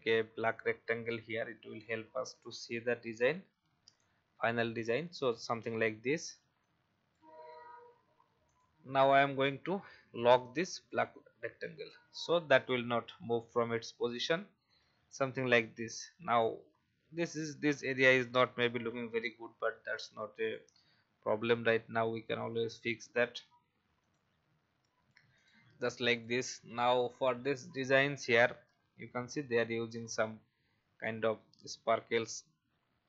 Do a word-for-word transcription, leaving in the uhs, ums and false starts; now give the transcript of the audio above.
a black rectangle here. It will help us to see the design, final design. So something like this. Now I am going to lock this black rectangle so that will not move from its position, something like this. Now this is this area is not maybe looking very good, but that's not a problem right now. We can always fix that, just like this. Now for this designs here, you can see they are using some kind of sparkles